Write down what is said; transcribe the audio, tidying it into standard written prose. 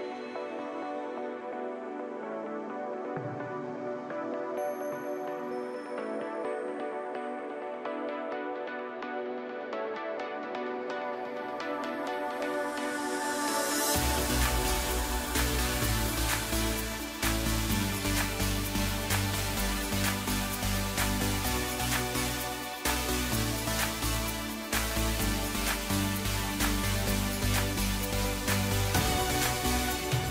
(no speech)